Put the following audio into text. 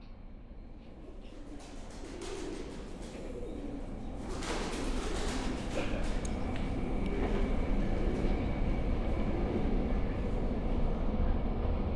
(no speech)